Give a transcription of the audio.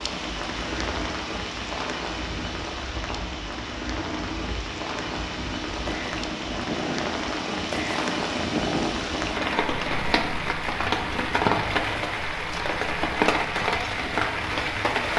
(no speech)